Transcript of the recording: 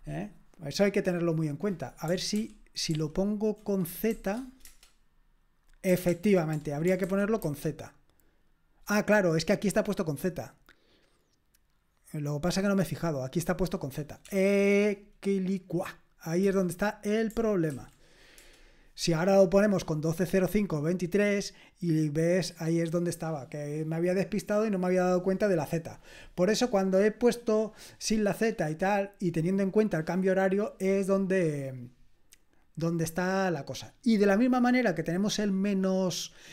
Eso hay que tenerlo muy en cuenta. A ver si lo pongo con Z. Efectivamente, habría que ponerlo con Z. Ah, claro, es que aquí está puesto con Z. Lo que pasa es que no me he fijado. Aquí está puesto con Z. Ahí es donde está el problema. Si ahora lo ponemos con 12.05.23 y ves, ahí es donde estaba, que me había despistado y no me había dado cuenta de la Z. Por eso cuando he puesto sin la Z y tal, y teniendo en cuenta el cambio horario, es donde está la cosa. Y de la misma manera que tenemos el menos